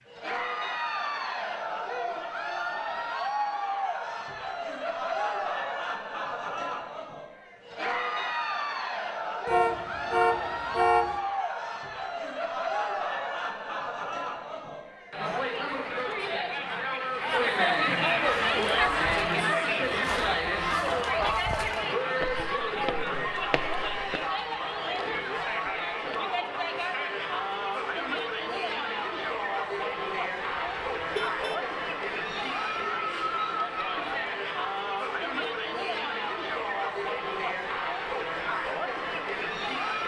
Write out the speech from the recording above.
(no speech)